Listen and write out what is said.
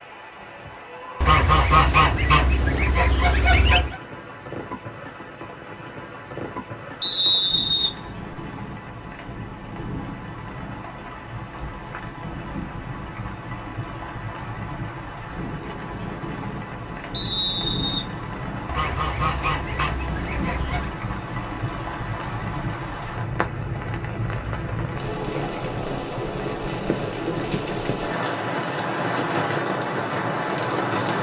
(no speech)